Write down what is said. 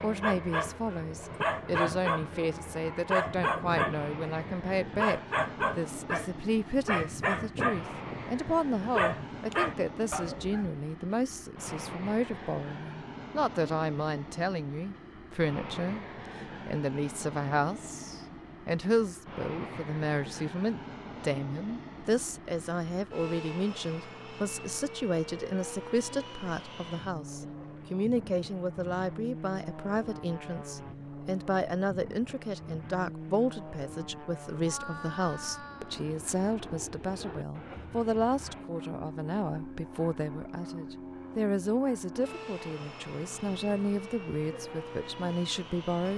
Or it may be as follows. It is only fair to say that I don't quite know when I can pay it back. This is the plea piteous for the truth. And upon the whole, I think that this is generally the most successful mode of borrowing. Not that I mind telling you. Furniture, and the lease of a house, and his bill for the marriage settlement, damn him. This, as I have already mentioned, was situated in a sequestered part of the house, communicating with the library by a private entrance, and by another intricate and dark vaulted passage with the rest of the house, which he assailed Mr. Butterwell for the last quarter of an hour before they were uttered. There is always a difficulty in the choice not only of the words with which money should be borrowed,